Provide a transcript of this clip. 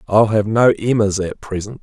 I'll have no Emmas at present.